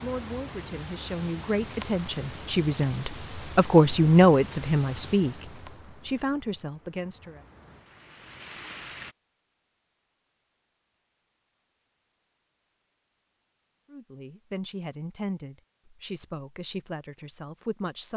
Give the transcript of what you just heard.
"Lord Wolverton has shown you great attention," she resumed. "Of course you know it's of him I speak." She found herself against her crudely than she had intended. She spoke, as she flattered herself, with much